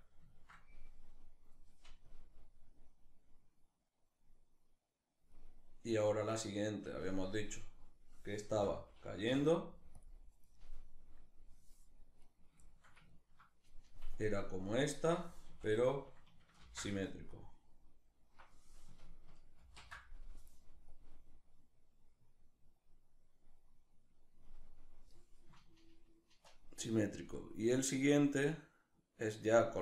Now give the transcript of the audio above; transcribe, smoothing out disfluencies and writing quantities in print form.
Y ahora la siguiente, habíamos dicho que estaba cayendo. Era como esta, pero simétrico. Simétrico. Y el siguiente es ya con